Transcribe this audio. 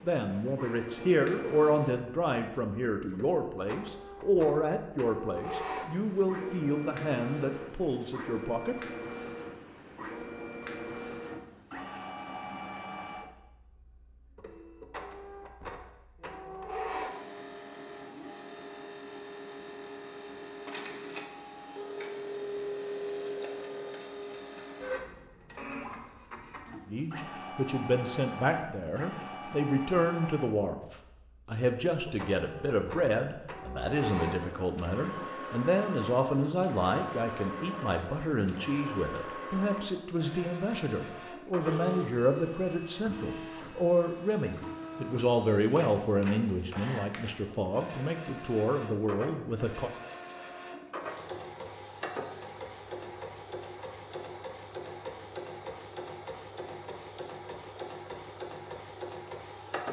Then, whether it's here or on the drive from here to your place, or at your place, you will feel the hand that pulls at your pocket. Which had been sent back there, they returned to the wharf. I have just to get a bit of bread, and that isn't a difficult matter, and then, as often as I like, I can eat my butter and cheese with it. Perhaps it was the ambassador, or the manager of the Credit Central, or Remy. It was all very well for an Englishman like Mr. Fogg to make the tour of the world with a